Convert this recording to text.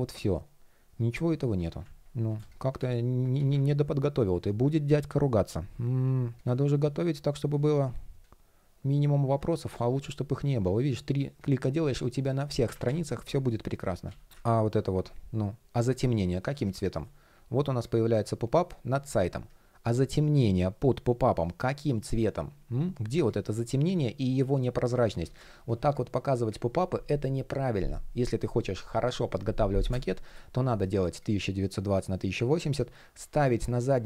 Вот все. Ничего этого нету. Ну, как-то недоподготовил ты. Будет дядька ругаться. Надо уже готовить так, чтобы было минимум вопросов, а лучше, чтобы их не было. Видишь, 3 клика делаешь, у тебя на всех страницах все будет прекрасно. А вот это вот, ну, а затемнение каким цветом? Вот у нас появляется попап над сайтом. А затемнение под попапом каким цветом? Где вот это затемнение и его непрозрачность? Вот так вот показывать попапы — это неправильно. Если ты хочешь хорошо подготавливать макет, то надо делать 1920 на 1080, ставить на задний